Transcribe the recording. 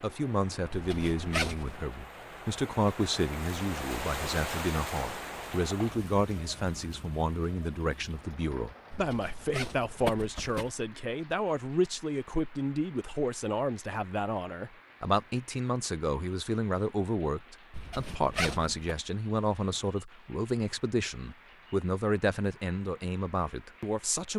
A few months after Villier's meeting with Herbert, Mr. Clark was sitting as usual by his after-dinner hearth, resolutely guarding his fancies from wandering in the direction of the bureau. "By my faith, thou farmer's churl," said Kay, "thou art richly equipped indeed with horse and arms to have that honor." About 18 months ago, he was feeling rather overworked, and partly at my suggestion, he went off on a sort of roving expedition, with no very definite end or aim about it. "Dwarf, such a